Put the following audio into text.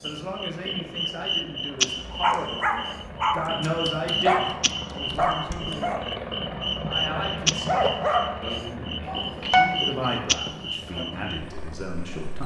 But as long as Amy thinks I didn't do his horrible, God knows I did. As long as I can see. The eyebrow, which has been added to his own short time.